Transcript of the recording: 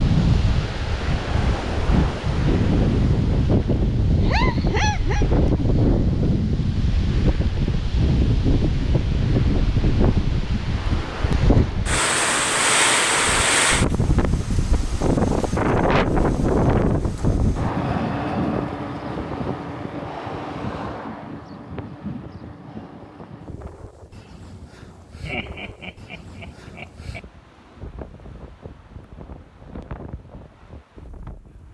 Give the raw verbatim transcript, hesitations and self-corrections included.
(no speech)